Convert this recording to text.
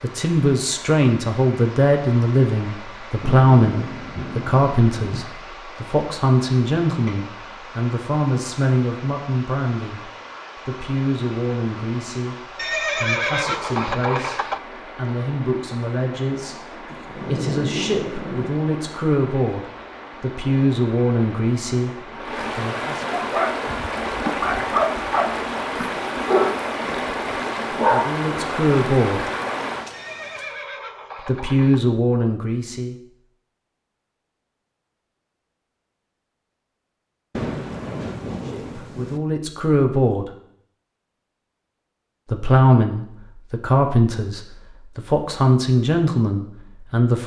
The timbers strain to hold the dead and the living, the ploughmen, the carpenters, the fox-hunting gentlemen, and the farmers smelling of mutton brandy. The pews are warm and greasy, and the cassocks in place, and the hymn books on the ledges. It is a ship with all its crew aboard. The pews are worn and greasy, and the cassocks with all its crew aboard. The pews are worn and greasy. With all its crew aboard. The ploughmen, the carpenters, the fox-hunting gentlemen, and the